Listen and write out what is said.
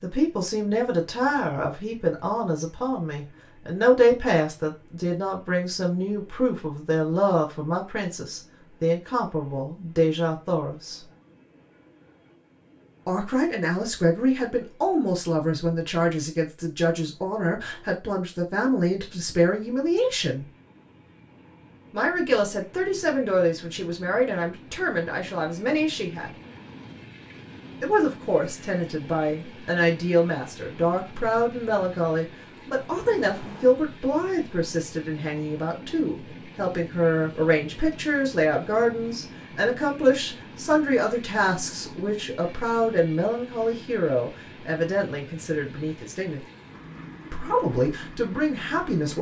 The people seemed never to tire of heaping honours upon me, and no day passed that did not bring some new proof of their love for my princess, the incomparable Dejah Thoris. Arkwright and Alice Greggory had been almost lovers when the charges against the judge's honor had plunged the family into despair and humiliation. Myra Gillis had 37 doilies when she was married, and I'm determined I shall have as many as she had. It was, of course, tenanted by an ideal master, dark, proud, and melancholy, but oddly enough, Gilbert Blythe persisted in hanging about too, helping her arrange pictures, lay out gardens, and accomplish sundry other tasks which a proud and melancholy hero evidently considered beneath his dignity. Probably to bring happiness